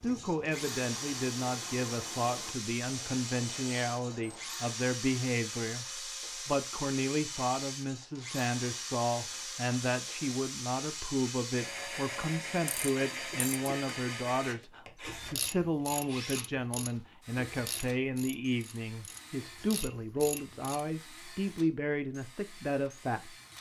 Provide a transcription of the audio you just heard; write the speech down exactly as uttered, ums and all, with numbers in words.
Zuko evidently did not give a thought to the unconventionality of their behavior, but Cornelie thought of Missus Vanderstal and that she would not approve of it or consent to it in one of her daughters to sit alone with a gentleman in a cafe in the evening. It stupidly rolled its eyes, deeply buried in a thick bed of fat.